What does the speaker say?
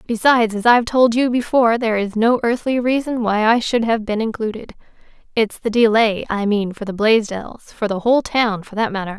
Besides, as I've told you before, there is no earthly reason why I should have been included. It's the delay, I mean, for the Blaisdells, for the whole town, for that matter.